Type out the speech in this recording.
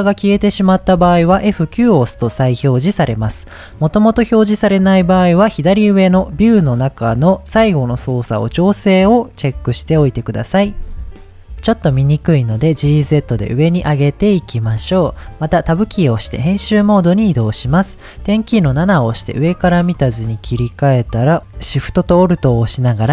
が消えてしまった場合は F9 を押すと再表示されます。もともと表示されない場合は左上のビューの中の最後の操作を調整をチェックしておいてください。ちょっと見にくいので GZ で上に上げていきましょう。またタブキーを押して編集モードに移動します。点キーの7を押して上から見た図に切り替えたらシフトとオルトを押しながら